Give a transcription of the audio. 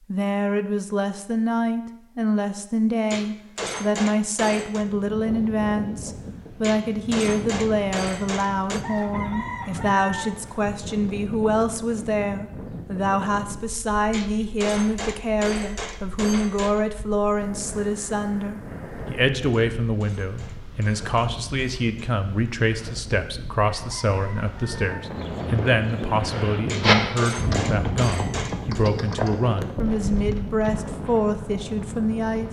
There it was less than night and less than day, that my sight went little in advance, but I could hear the blare of a loud horn. If thou shouldst question me who else was there, thou hast beside thee him of the carrier, of whom the gore at Florence slid asunder. He edged away from the window, and as cautiously as he had come retraced his steps across the cellar and up the stairs, and then, the possibility of being heard from without gone, he broke into a run. From his mid-breast forth issued from the ice